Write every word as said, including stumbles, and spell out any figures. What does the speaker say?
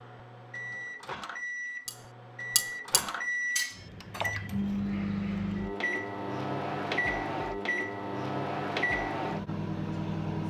(no speech)